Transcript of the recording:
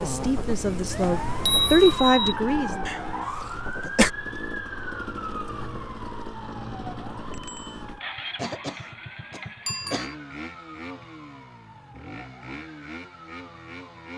The steepness of the slope, 35 degrees.